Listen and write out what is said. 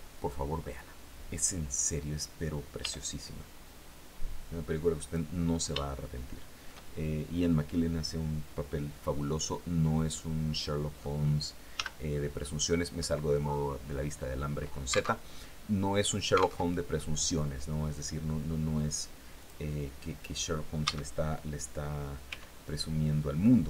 por favor véala. Es en serio, es pero preciosísima. Una película que usted no se va a arrepentir. Ian McKellen hace un papel fabuloso. No es un Sherlock Holmes de presunciones. Me salgo de modo de la vista del hambre con Z. No es un Sherlock Holmes de presunciones, ¿no? Es decir, no es que Sherlock Holmes le está presumiendo al mundo.